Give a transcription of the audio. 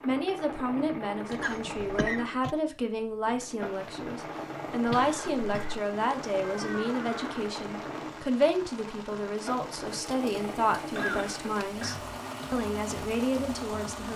Many of the prominent men of the country were in the habit of giving Lyceum lectures, and the Lyceum lecture of that day was a mean of education, conveying to the people the results of study and thought through the best minds, as it radiated towards the